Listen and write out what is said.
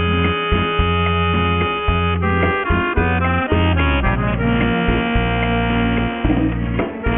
(no speech)